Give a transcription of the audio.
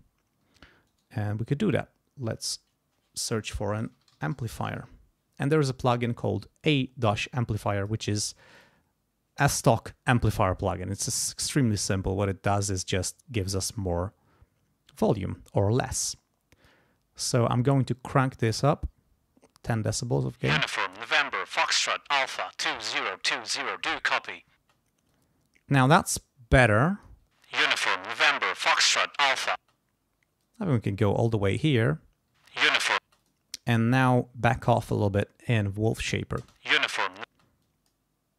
And we could do that. Let's search for an amplifier. And there is a plugin called A-Amplifier, which is a stock amplifier plugin. It's extremely simple. What it does is just gives us more volume or less. So I'm going to crank this up, 10 decibels of gain. Uniform November Foxtrot Alpha 2020 do copy. Now that's better. Uniform November Foxtrot Alpha. I mean, we can go all the way here. Uniform. And now back off a little bit in Wolf Shaper. Uniform.